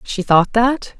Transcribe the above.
She thought that?